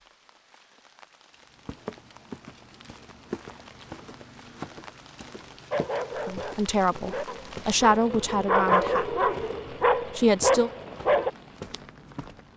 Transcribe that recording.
And terrible, a shadow which had a round hat. She had still